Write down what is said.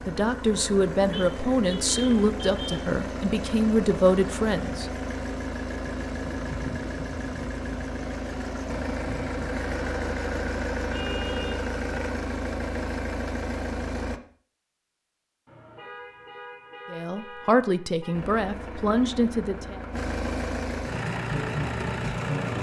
The doctors who had been her opponents soon looked up to her and became her devoted friends. Gail, hardly taking breath, plunged into the tank.